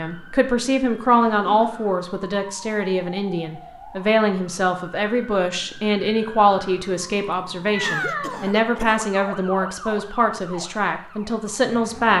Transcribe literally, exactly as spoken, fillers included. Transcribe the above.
could perceive him crawling on all fours with the dexterity of an Indian, availing himself of every bush and inequality to escape observation, and never passing over the more exposed parts of his track until the sentinel's back